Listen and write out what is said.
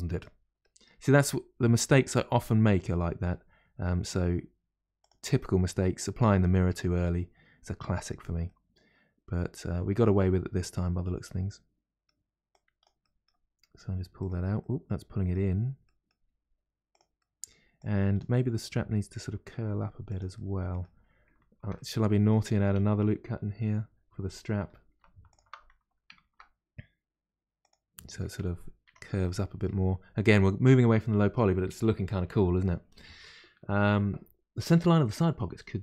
it. See, that's what the mistakes I often make are like that. So typical mistakes, applying the mirror too early. It's a classic for me. But we got away with it this time by the looks of things. So I'll just pull that out. Oop, that's pulling it in. And maybe the strap needs to sort of curl up a bit as well. Shall I be naughty and add another loop cut in here for the strap? So it sort of curves up a bit more. Again, we're moving away from the low poly, but it's looking kind of cool, isn't it? The center line of the side pockets could